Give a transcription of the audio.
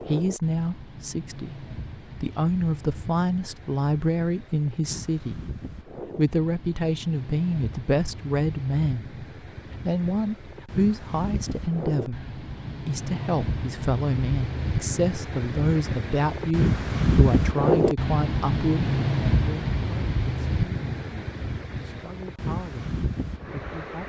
He is now 60, the owner of the finest library in his city, with the reputation of being its best read man, and one whose highest endeavor is to help his fellow man access of those about you who are trying to climb upward, or who, in similar to you, struggle harder but give up